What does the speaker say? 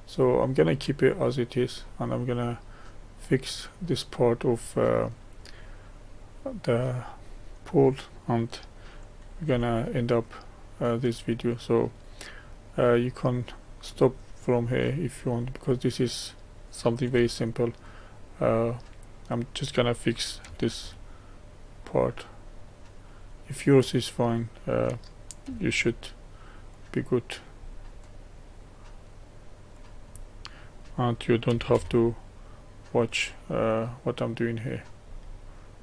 So I'm gonna keep it as it is, and I'm gonna fix this part of the port, and we're gonna end up this video. So you can stop from here if you want, because this is something very simple. I'm just gonna fix this part. If yours is fine, you should be good, and you don't have to watch what I'm doing here.